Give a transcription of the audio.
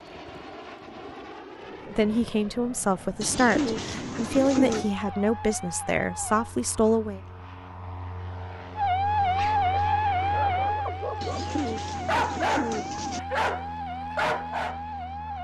Then he came to himself with a start, and feeling that he had no business there, softly stole away.